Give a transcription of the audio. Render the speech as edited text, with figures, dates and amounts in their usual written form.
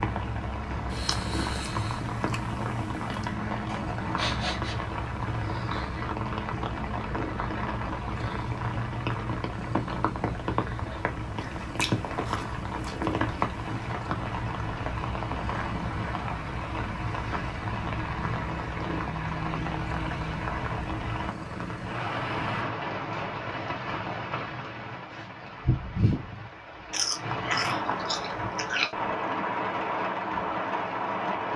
(no speech)